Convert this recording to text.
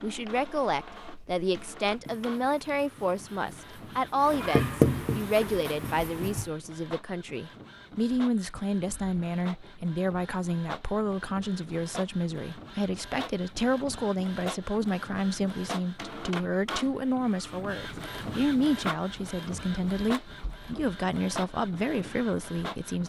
we should recollect that the extent of the military force must, at all events, be regulated by the resources of the country. Meeting in this clandestine manner, and thereby causing that poor little conscience of yours such misery. I had expected a terrible scolding, but I suppose my crime simply seemed to her too enormous for words. "Dear me, child," she said discontentedly. "You have gotten yourself up very frivolously, it seems